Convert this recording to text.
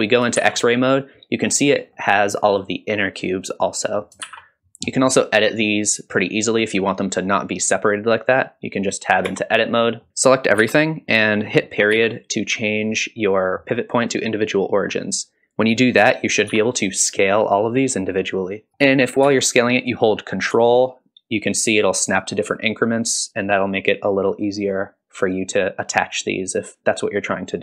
we go into X-ray mode, you can see it has all of the inner cubes also. You can also edit these pretty easily if you want them to not be separated like that. You can just tab into edit mode, select everything, and hit period to change your pivot point to individual origins. When you do that, you should be able to scale all of these individually. And if while you're scaling it, you hold Control, you can see it'll snap to different increments, and that'll make it a little easier for you to attach these if that's what you're trying to do.